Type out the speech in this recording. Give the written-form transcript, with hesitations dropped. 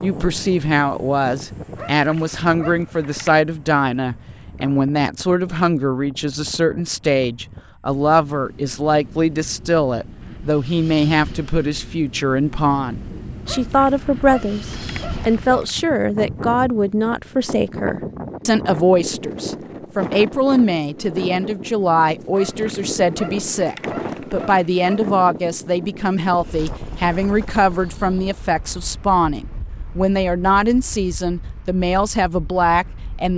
You perceive how it was. Adam was hungering for the sight of Dinah, and when that sort of hunger reaches a certain stage, a lover is likely to still it, though he may have to put his future in pawn. She thought of her brothers, and felt sure that God would not forsake her. Of oysters. From April and May to the end of July, oysters are said to be sick, but by the end of August they become healthy, having recovered from the effects of spawning. When they are not in season, the males have a black and